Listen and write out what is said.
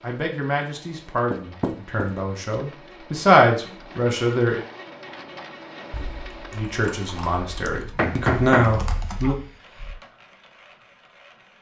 I beg your Majesty's pardon, returned Bellerophon. Besides, Russia, there are many churches and monasteries. He could now look